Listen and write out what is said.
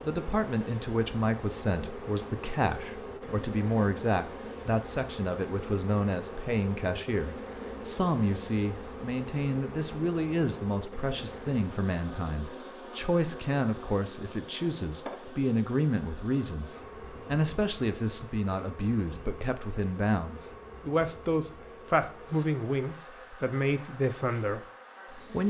The department into which Mike was sent was the cash, or to be more exact, that section of it which was known as paying cashier. Some, you see, maintain that this really is the most precious thing for mankind. Choice can, of course, if it chooses, be in agreement with reason, and especially if this be not abused but kept within bounds. It was those fast-moving wings that made the thunder. When